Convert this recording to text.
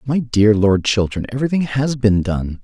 My dear Lord Chiltern, everything has been done.